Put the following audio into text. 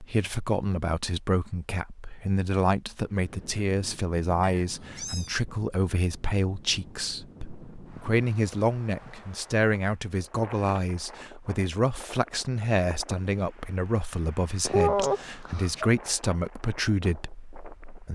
He had forgotten about his broken cap in the delight that made the tears fill his eyes and trickle over his pale cheeks. Craning his long neck and staring out of his goggle eyes, with his rough flaxen hair standing up in a ruffle above his head, and his great stomach protruded.